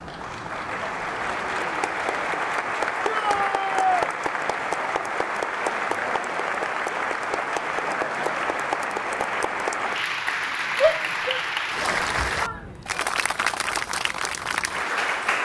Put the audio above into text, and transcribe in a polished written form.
(no speech)